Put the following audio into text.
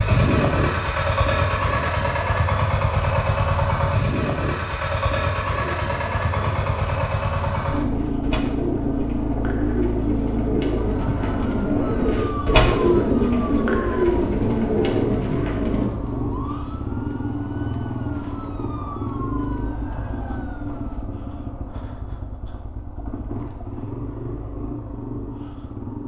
(no speech)